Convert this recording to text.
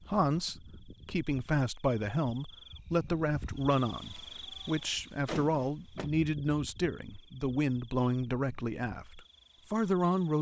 Hans, keeping fast by the helm, let the raft run on, which, after all, needed no steering, the wind blowing directly aft. Farther on rose